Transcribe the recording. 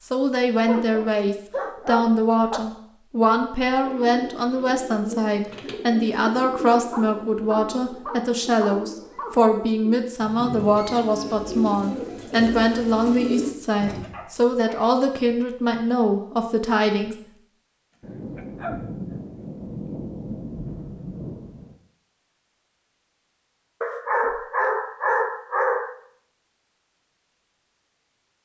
So they went their ways down the water. One pair went on the western side, and the other crossed Mirkwood Water at the shallows, for being midsummer the water was but small, and went along the east side, so that all the kindred might know of the tidings.